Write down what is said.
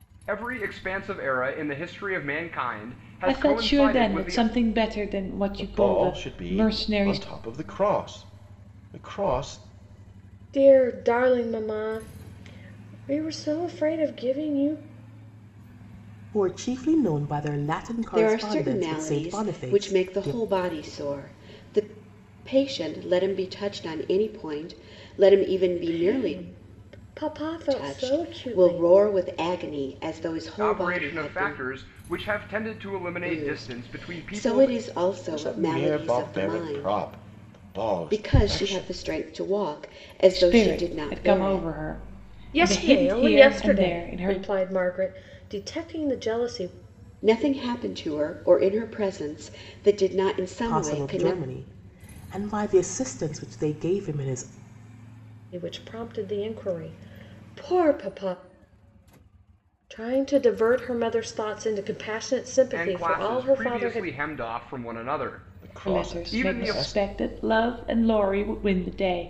Every expansive era in the history of mankind has coincided with... I felt sure then that something better than what you call the mercenaries... on top of the cross. The cross... Dear, darling Mama, we were so afraid of giving you... Who are chiefly known by their Latin correspondence with Saint Boniface. There are certain maladies which make the whole body sore. The patient, let him be touched on any point, let him even be merely Papa felt touched, so acutely. Will roar with agony as though his whole body had been... factors which have tended to eliminate distance between people... So it is also with maladies of the mind. Prop. The because she had the strength to walk, as though she did not had come over her. Yesterday, only yesterday, replied Margaret, detecting the jealousy. Nothing happened to her, or in her presence, that did not in some way connect... Germany, and by the assistance which they gave him in his... which prompted the inquiry. Poor Papa! Trying to divert her mother's thoughts into compassionate sympathy for all her father had... previously hemmed off from one another. Even the suspected love and Laurie would win the day.